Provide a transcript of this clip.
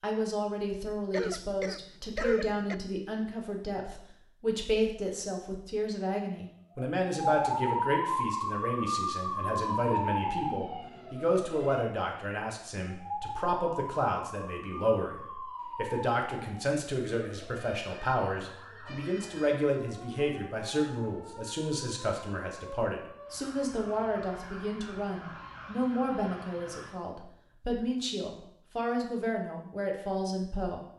I was already thoroughly disposed to peer down into the uncovered depth, which bathed itself with tears of agony. When a man is about to give a great feast in the rainy season and has invited many people, he goes to a weather doctor and asks him to prop up the clouds that may be lowering. If the doctor consents to exert his professional powers, he begins to regulate his behavior by certain rules as soon as his customer has departed. Soon as the water doth begin to run, no more Beneco is it called, but Mincio, far as Governo, where it falls in Po.